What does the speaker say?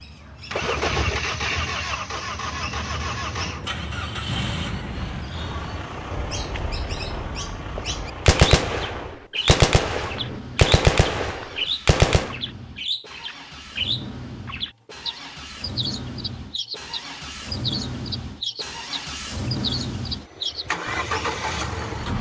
(no speech)